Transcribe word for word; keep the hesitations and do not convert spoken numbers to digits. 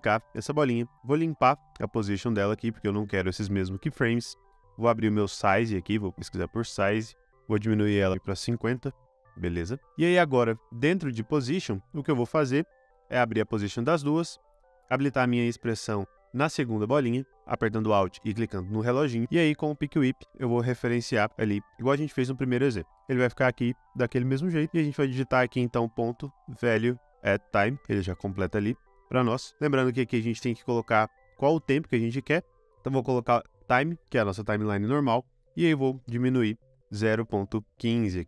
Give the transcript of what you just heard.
ficar essa bolinha. Vou limpar a position dela aqui, porque eu não quero esses mesmos keyframes. Vou abrir o meu size aqui, vou pesquisar por size. Vou diminuir ela para cinquenta, beleza. E aí agora, dentro de position, o que eu vou fazer é abrir a position das duas, habilitar a minha expressão na segunda bolinha, apertando Alt e clicando no reloginho. E aí com o Pick Whip eu vou referenciar ali, igual a gente fez no primeiro exemplo. Ele vai ficar aqui daquele mesmo jeito. E a gente vai digitar aqui então ponto value at time, ele já completa ali para nós. Lembrando que aqui a gente tem que colocar qual o tempo que a gente quer. Então vou colocar time, que é a nossa timeline normal. E aí vou diminuir zero ponto quinze.